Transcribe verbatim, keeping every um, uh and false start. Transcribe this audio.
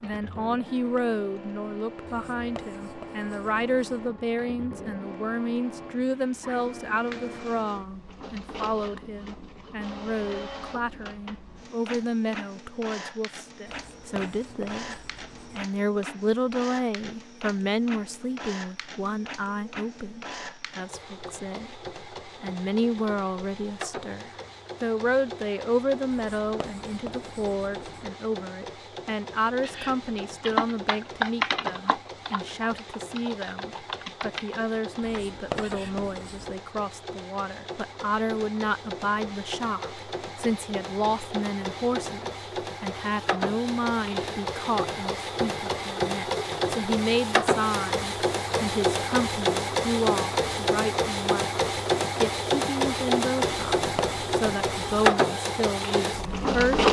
Then on he rode, nor looked behind him, and the riders of the Barings and the Wormings drew themselves out of the throng, and followed him, and rode, clattering, over the meadow towards Wolfstead. So did they, and there was little delay, for men were sleeping with one eye open, as folk say, and many were already astir. So rode they over the meadow and into the ford, and over it, and Otter's company stood on the bank to meet them, and shouted to see them, but the others made but little noise as they crossed the water. But Otter would not abide the shock, since he had lost men and horses, and had no mind to be caught in the sweep of their net. So he made the sign, and his company flew off right and left, yet keeping within bow shot, so that the bowmen still used. First